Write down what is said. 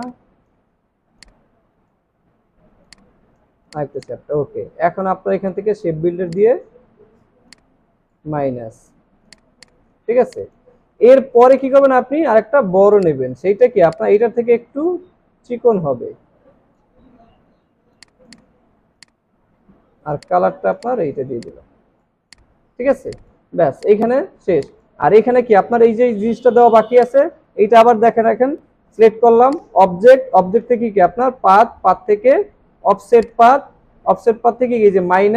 আরেকটা চ্যাপ্টার। ওকে, এখন আপনারা এখান থেকে শেপ বিল্ডার দিয়ে মাইনাস, ঠিক আছে। এরপরে কি করবেন, আপনি আরেকটা বড় নেবেন, সেইটা কি আপনার এটার থেকে একটু চিকন হবে, আর কালারটা আপনার এইটা দিয়ে দিলাম, ঠিক আছে। ব্যাস, এইখানে শেষ। আর এখানে কি আপনার এই যে জিনিসটা দেওয়া বাকি আছে, এইটা আবার দেখেন, এখন সিলেক্ট করলাম অবজেক্ট, অবজেক্ট থেকে কি আপনার পাথ থেকে অফসেট পাথ, অফসেট পাথ থেকে এই যে মাইনাস